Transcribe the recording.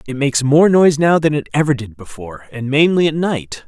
It makes more noise now than it ever did before, and mainly at night.